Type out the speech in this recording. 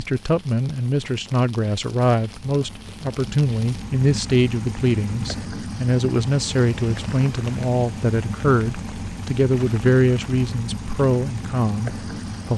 Mr. Tupman and Mr. Snodgrass arrived most opportunely in this stage of the pleadings, and as it was necessary to explain to them all that had occurred, together with the various reasons pro and con, the